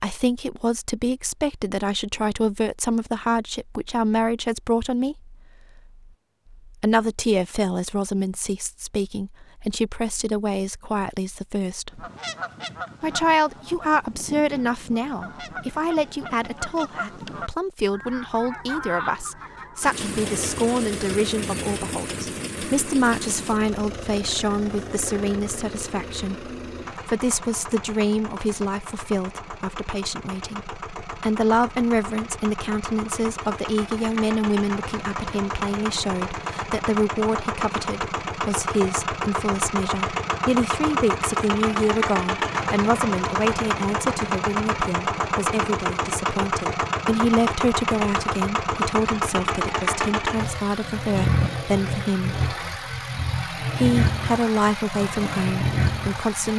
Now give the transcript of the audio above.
I think it was to be expected that I should try to avert some of the hardship which our marriage has brought on me." Another tear fell as Rosamond ceased speaking, and she pressed it away as quietly as the first. "My child, you are absurd enough now. If I let you add a tall hat, Plumfield wouldn't hold either of us. Such would be the scorn and derision of all beholders." Mr. March's fine old face shone with the serenest satisfaction, for this was the dream of his life fulfilled after patient waiting, and the love and reverence in the countenances of the eager young men and women looking up at him plainly showed that the reward he coveted was his in fullest measure. Nearly 3 weeks of the new year were gone, and Rosamond, awaiting an answer to her willing appeal, was every day disappointed. When he left her to go out again, he told himself that it was 10 times harder for her than for him. He had a life away from home, and constant